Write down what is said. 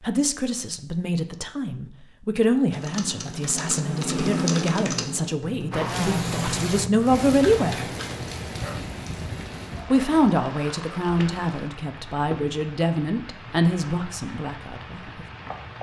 Had this criticism been made at the time, we could only have answered that the assassin had disappeared from the gallery in such a way that we thought he was no longer anywhere. We found our way to the Crown Tavern kept by Richard Devenant and his buxom black-eyed wife.